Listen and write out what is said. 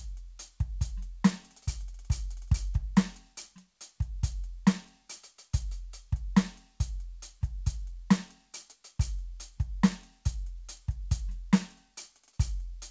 (no speech)